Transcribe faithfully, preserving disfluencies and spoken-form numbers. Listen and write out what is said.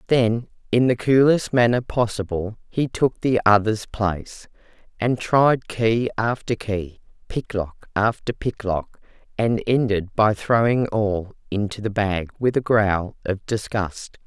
Then, in the coolest manner possible, he took the other's place, and tried key after key, picklock after picklock, and ended by throwing all into the bag with a growl of disgust.